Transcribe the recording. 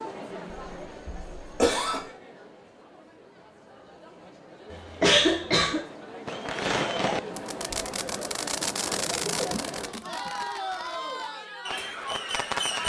(no speech)